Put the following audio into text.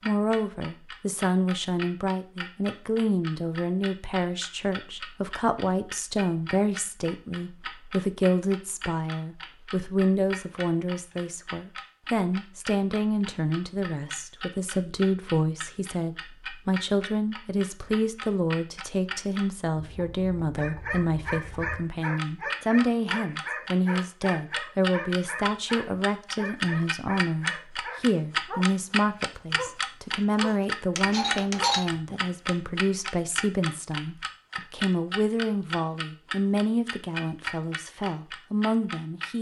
Moreover, the sun was shining brightly, and it gleamed over a new parish church of cut white stone, very stately, with a gilded spire, with windows of wondrous lacework. Then, standing and turning to the rest, with a subdued voice, he said, "My children, it has pleased the Lord to take to himself your dear mother and my faithful companion. Some day hence, when he is dead, there will be a statue erected in his honor, here, in this marketplace, to commemorate the one famous hand that has been produced by Siebenstein." Came a withering volley, and many of the gallant fellows fell. Among them he